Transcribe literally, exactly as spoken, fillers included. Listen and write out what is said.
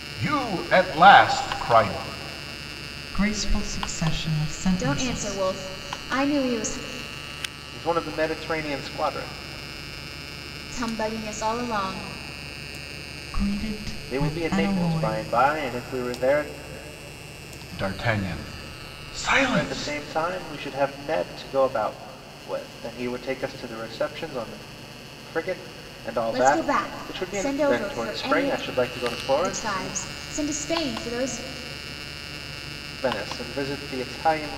You at last, cried. Graceful succession of sentences. Don't answer, Wolf. I knew he was... He's one of the Mediterranean squadron. He's humbugging us all along. Greeted They will be at Naples by and by, and if we were there... D'Artagnan. Silence! At the same time, we should have Ned to go about with, and he would take us to the receptions on the frigate and all Let's that. Let's go back. Which would be Send in, over then toward spring. I should like to go to Florence. Send to Spain for those... Venice, and visit the Italian